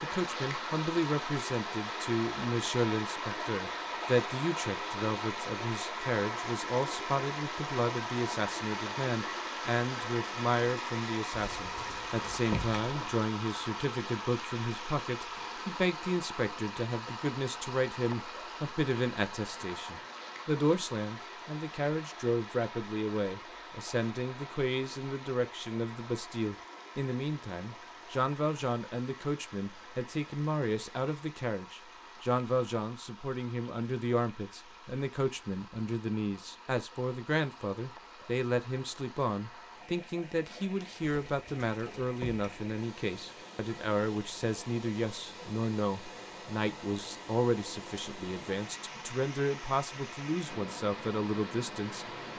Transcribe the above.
The coachman humbly represented to Monsieur l'Inspecteur that the Utrecht velvet of his carriage was all spotted with the blood of the assassinated man, and with mire from the assassin. At the same time, drawing his certificate book from his pocket, he begged the inspector to have the goodness to write him a bit of an attestation. The door slammed, and the carriage drove rapidly away, ascending the quays in the direction of the Bastille. In the meantime, Jean Valjean and the coachman had taken Marius out of the carriage, Jean Valjean supporting him under the armpits, and the coachman under the knees. As for the grandfather, they let him sleep on, thinking that he would hear about the matter early enough in any case. At an hour which says neither yes nor no, night was already sufficiently advanced to render it possible to lose oneself at a little distance